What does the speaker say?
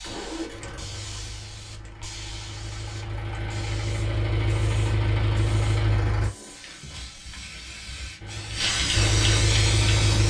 (no speech)